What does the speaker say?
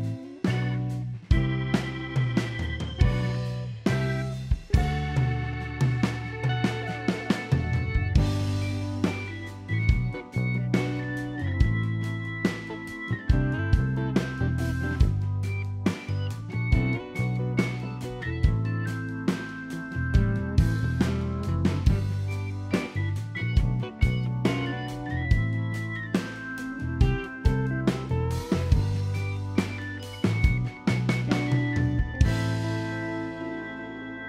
(no speech)